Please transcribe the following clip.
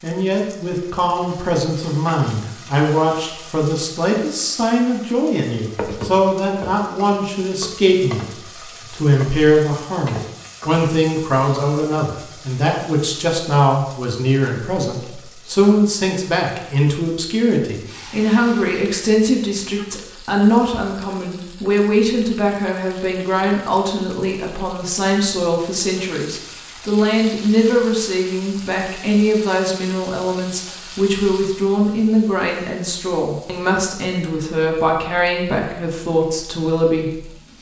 And yet, with calm presence of mind, I watched for the slightest sign of joy in you, so that not one should escape me to impair the harmony. One thing crowds out another, and that which just now was near and present soon sinks back into obscurity. In Hungary, extensive districts are not uncommon, where wheat and tobacco have been grown alternately upon the same soil for centuries, the land never receiving back any of those mineral elements which were withdrawn in the grain and straw. Must end with her by carrying back her thoughts to Willoughby.